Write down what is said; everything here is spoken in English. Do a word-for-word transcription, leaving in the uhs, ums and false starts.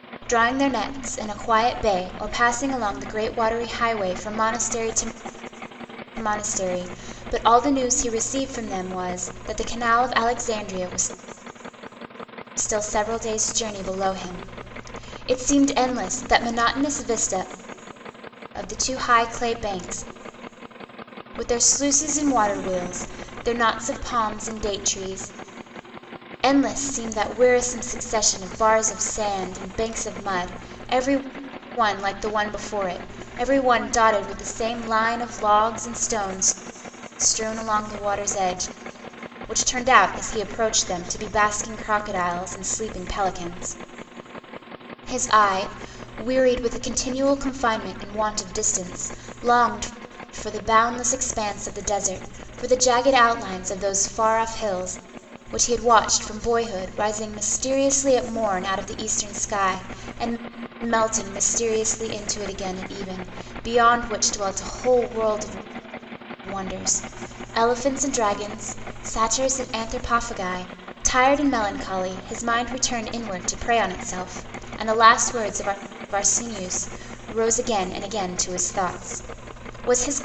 drawing their nets in a quiet bay or passing along the great watery highway from monastery to monastery, but all the news he received from them was that the canal of Alexandria was still several days' journey below him. It seemed endless, that monotonous vista of the two high clay banks, with their sluices and water wheels, their knots of palms and date trees. Endless seemed that wearisome succession of bars of sand and banks of mud, every one like the one before it, every one dotted with the same line of logs and stones strewn along the water's edge, which turned out, as he approached them, to be basking crocodiles and sleeping pelicans. His eye, wearied with a continual confinement and want of distance, longed for the boundless expanse of the desert, for the jagged outlines of those far-off hills, which he had watched from boyhood rising mysteriously at morn out of the eastern sky, and melting mysteriously into it again at even, beyond which dwelt a whole world of wonders. Elephants and dragons, satyrs and anthropophagi. Tired and melancholy, his mind returned inward to prey on itself, and the last words of Arsenius rose again and again to his thoughts. Was his